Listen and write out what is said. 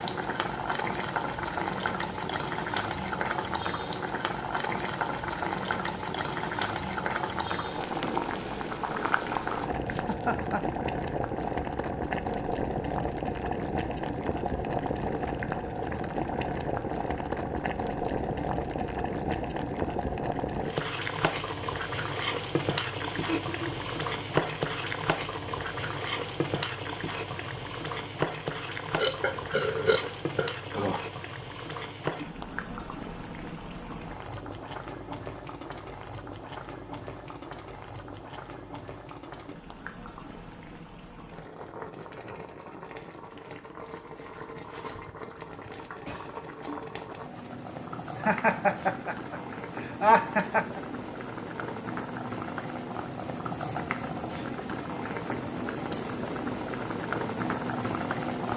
(no speech)